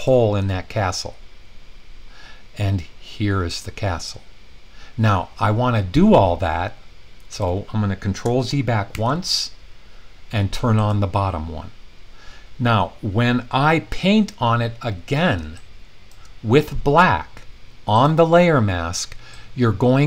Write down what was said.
hole in that castle. And here is the castle. Now I want to do all that, so I'm going to Control Z back once and turn on the bottom one. Now when I paint on it again with black on the layer mask, you're going